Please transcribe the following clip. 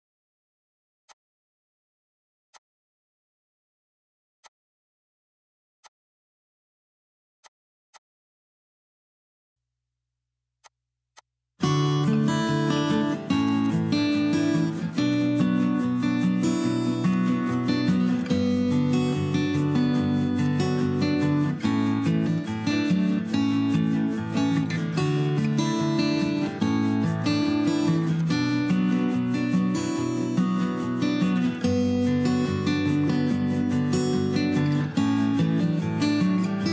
(no speech)